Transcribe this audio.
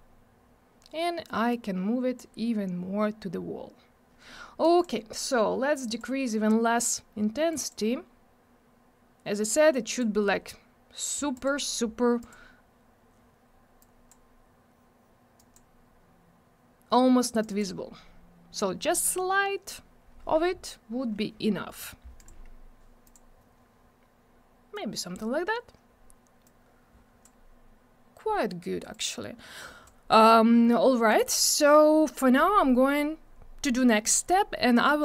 And I can move it even more to the wall. Okay, so let's decrease even less intensity. As I said, it should be like super almost not visible. So just slight of it would be enough. Maybe something like that. Quite good, actually. All right, so for now I'm going to do next step, and I will